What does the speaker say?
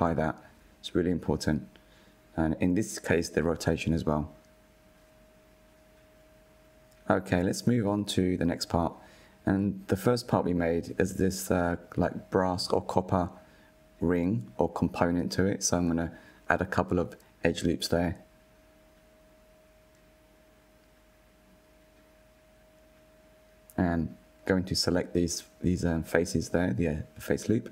by that. It's really important. And in this case, the rotation as well. Okay, let's move on to the next part. And the first part we made is this like brass or copper ring or component to it. So I'm going to add a couple of edge loops there. And going to select these faces there, the face loop.